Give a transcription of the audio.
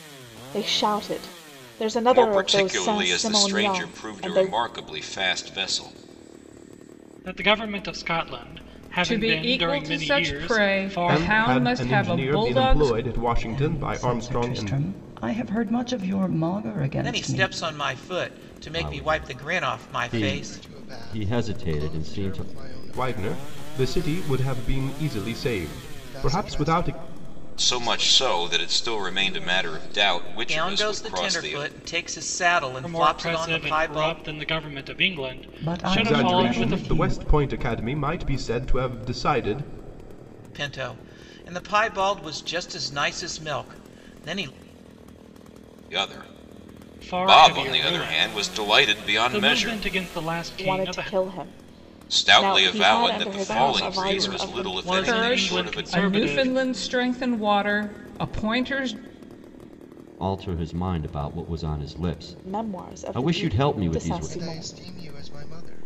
They shouted. There's another of those Saint-Simonians, proved a remarkably fast vessel. That the government of Scotland, having been during many years, the Hound must have a bulldog employed at Washington by Armstrong and... I have heard much of your maugre against me. Then he steps on my foot to make me wipe the grin off my face. He hesitated and seemed to... Wagner, the city would have been easily saved. Perhaps without a... So much so that it still remained a matter of doubt which of us would cross the... Down goes the tenderfoot and takes his saddle and flops it on the piebald than the government of England. Should have fallen with the West Point Academy might be said to have decided... Pinto. And the piebald was just as nice as milk. Then he... The other. Bob, on the other hand, was delighted beyond measure. Against the last king wanted to kill him. Stoutly avowing that the falling trees was little if anything short of a Newfoundland's strength in water, a pointer's... Alter his mind about what was on his lips. Memoirs of I wish you'd help me with these words.